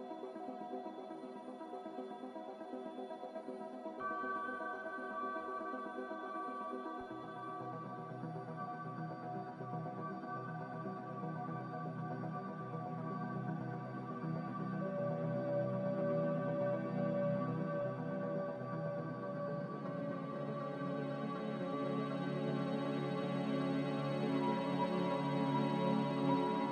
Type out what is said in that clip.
(no speech)